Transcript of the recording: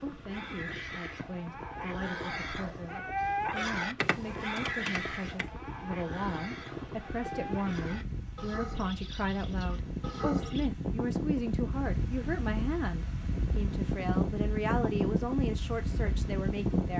Oh, thank you, I exclaimed, delighted with the profile. And then, to make the most of my precious little while, I pressed it warmly, whereupon she cried out loud, "Oh, Smith, you are squeezing too hard. You hurt my hand." Seemed to Frale that in reality it was only a short search they were making there.